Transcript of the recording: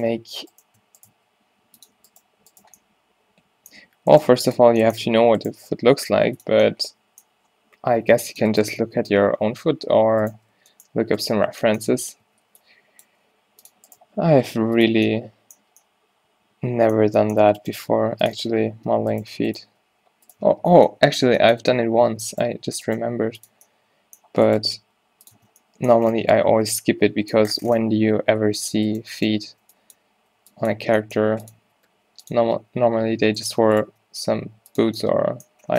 make... Well, first of all, you have to know what the foot looks like, but I guess you can just look at your own foot or look up some references. I've really never done that before, actually, modeling feet. Oh, actually, I've done it once, I just remembered. But normally I always skip it, because when do you ever see feet on a character? Normally they just wore some boots or